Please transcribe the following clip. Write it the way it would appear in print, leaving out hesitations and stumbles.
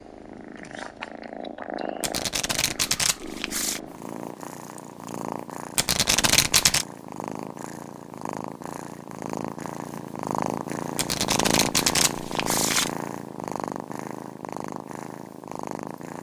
(no speech)